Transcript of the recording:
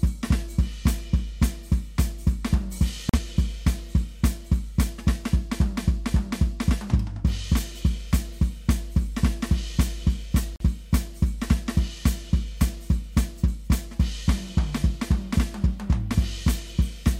(no speech)